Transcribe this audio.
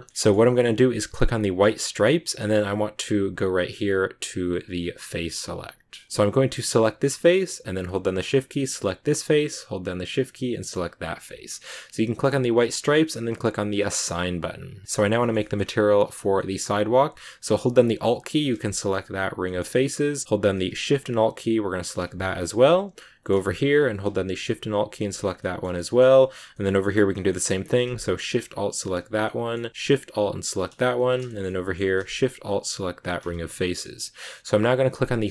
So what I'm going to do is click on the white stripes, and then I want to go right here to the face select. So I'm going to select this face and then hold down the shift key, select this face, hold down the shift key and select that face. So you can click on the white stripes and then click on the assign button. So I now want to make the material for the sidewalk. So hold down the alt key, you can select that ring of faces. Hold down the shift and alt key, we're going to select that as well. Go over here and hold down the shift and alt key and select that one as well. And then over here we can do the same thing. So shift alt select that one, shift alt and select that one. And then over here, shift alt select that ring of faces. So I'm now going to click on the